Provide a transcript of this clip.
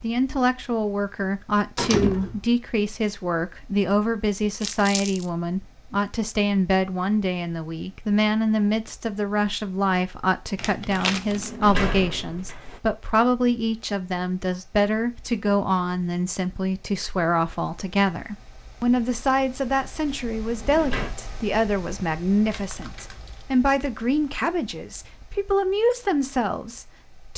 The intellectual worker ought to decrease his work. The overbusy society woman ought to stay in bed one day in the week. The man in the midst of the rush of life ought to cut down his obligations. But probably each of them does better to go on than simply to swear off altogether. One of the sides of that century was delicate, the other was magnificent. And by the green cabbages, people amused themselves.